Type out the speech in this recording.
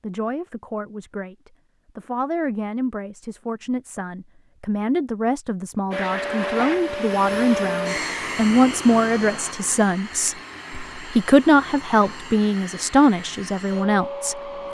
The joy of the court was great. The father again embraced his fortunate son, commanded the rest of the small dogs to be thrown into the water and drowned, and once more addressed his sons. He could not have helped being as astonished as everyone else.